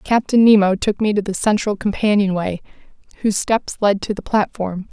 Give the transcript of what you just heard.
Captain Nemo took me to the central companionway, whose steps led to the platform.